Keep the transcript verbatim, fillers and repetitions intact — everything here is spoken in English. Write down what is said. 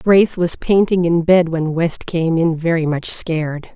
Wraith was painting in bed when West came in very much scared.